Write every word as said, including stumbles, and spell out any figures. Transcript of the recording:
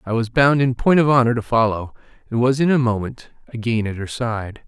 I was bound in point of honor to follow, and was in a moment again at her side.